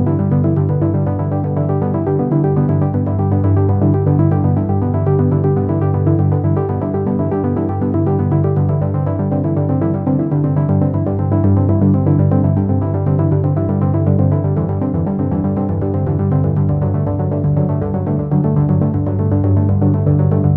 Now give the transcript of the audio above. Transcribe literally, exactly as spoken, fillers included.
(no speech)